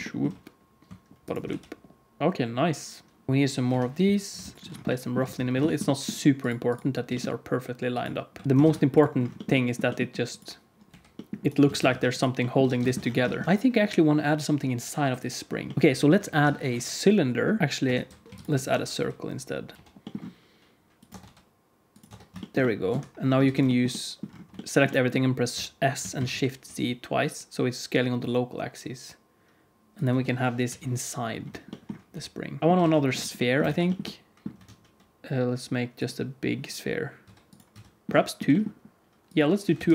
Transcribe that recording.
Whoop. Okay, nice. We need some more of these. Just place them roughly in the middle. It's not super important that these are perfectly lined up. The most important thing is that it looks like there's something holding this together. I think I actually want to add something inside of this spring. Okay, so let's add a cylinder. Actually, let's add a circle instead. There we go. And now you can select everything and press S and Shift Z twice. So it's scaling on the local axis. And then we can have this inside the spring. I want another sphere, I think. Let's make just a big sphere. Perhaps 2. Yeah, let's do 2